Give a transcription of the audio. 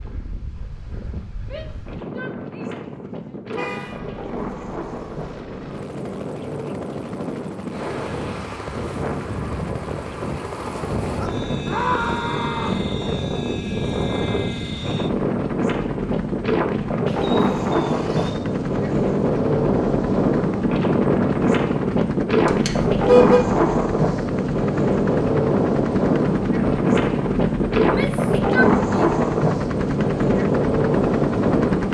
(no speech)